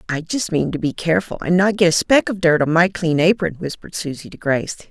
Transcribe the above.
"I just mean to be careful and not get a speck of dirt on my clean apron," whispered Susie to Grace.